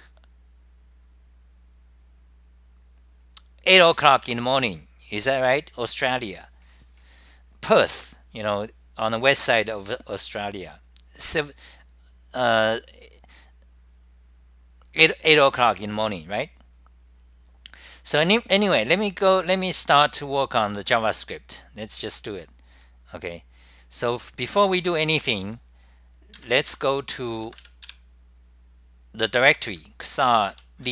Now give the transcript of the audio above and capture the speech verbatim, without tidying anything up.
eight o'clock in the morning. Is that right? Australia. Perth, you know, on the west side of Australia. Seven, uh, eight, eight o'clock in the morning, right? So any, anyway, let me go, let me start to work on the JavaScript. Let's just do it. Okay. So before we do anything, let's go to the directory xar